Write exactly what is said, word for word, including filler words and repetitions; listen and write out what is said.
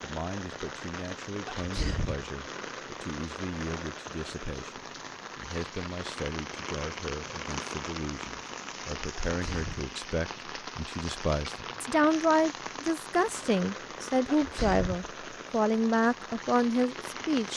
Mind is but too naturally prone to pleasure, but too easily yielded to dissipation. It has been my study to guard her against the delusions, by preparing her to expect and to despise them. It's downright disgusting, said Hoopdriver, falling back upon his speech